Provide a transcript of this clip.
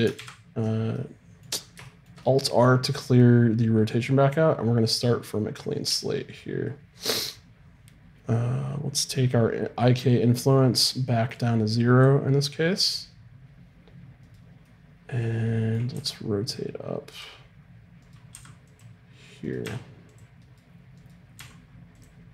hit Alt-R to clear the rotation back out, and we're going to start from a clean slate here. Let's take our IK influence back down to 0 in this case. And let's rotate up here.